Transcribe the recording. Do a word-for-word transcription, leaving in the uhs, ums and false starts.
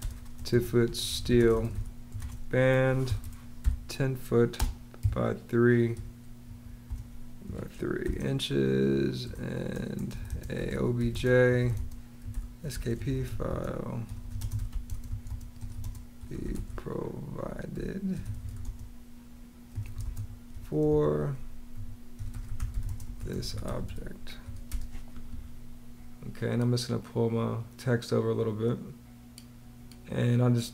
two foot steel band, ten foot by three by three inches, and a O B J S K P file be provided for this object. Okay, and I'm just going to pull my text over a little bit, and I'll just